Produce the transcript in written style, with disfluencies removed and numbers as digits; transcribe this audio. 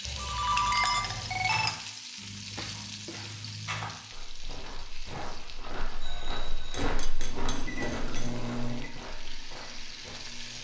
(no speech)